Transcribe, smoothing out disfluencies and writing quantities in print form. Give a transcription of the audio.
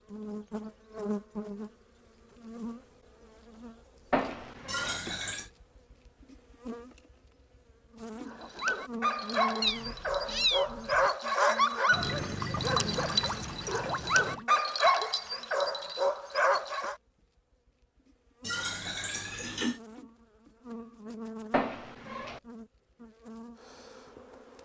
(no speech)